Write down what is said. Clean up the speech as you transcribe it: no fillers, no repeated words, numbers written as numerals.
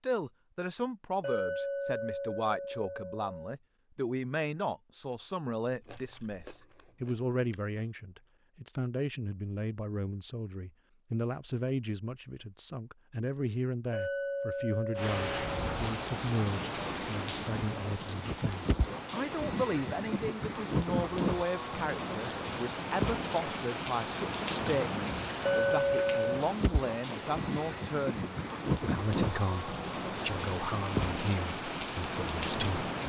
"Still, there are some proverbs," said Mr. Whitechoker, blandly, "that we may not so summarily dismiss." It was already very ancient. Its foundation had been laid by Roman soldiery. In the lapse of ages much of it had sunk, and every here and there, for a few hundred yards, been submerged by the stagnant waters of the Thames. "I don't believe anything that is noble in the way of character was ever fostered by such a statement as that it's a long lane that has no turning." "Well, let him come. It shall go hard with him who falls to."